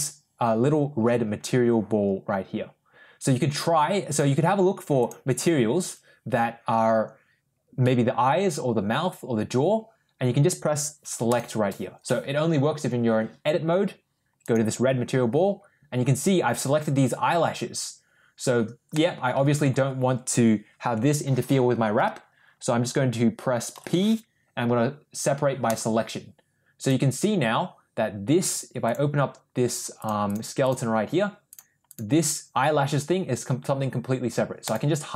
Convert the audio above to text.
little red material ball right here. So you could have a look for materials that are maybe the eyes or the mouth or the jaw, and you can just press select right here. So it only works if you're in edit mode. Go to this red material ball, and you can see I've selected these eyelashes. So yeah, I obviously don't want to have this interfere with my wrap. So I'm just going to press P, and I'm going to separate by selection. So you can see now that this, if I open up this skeleton right here, this eyelashes thing is something completely separate. So I can just